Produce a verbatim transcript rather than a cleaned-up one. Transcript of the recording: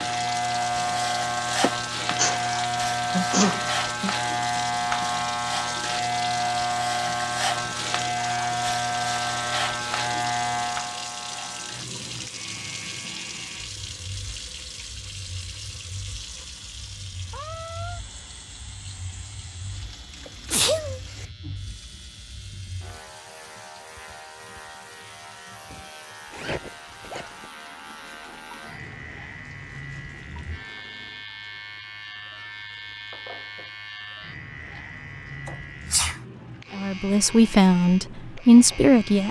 Bliss we found in spirit yet.